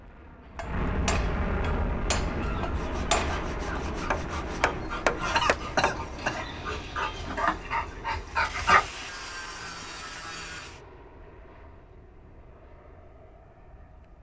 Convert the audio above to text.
(no speech)